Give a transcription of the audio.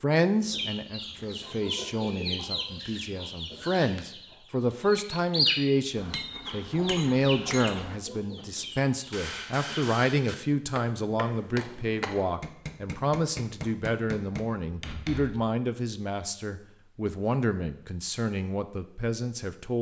Friends, an extra's face shone in his enthusiasm. Friends, for the first time in creation, the human male germ has been dispensed with. After riding a few times along the brick-paved walk and promising to do better in the morning, Peter minded of his master with wonderment concerning what the peasants have told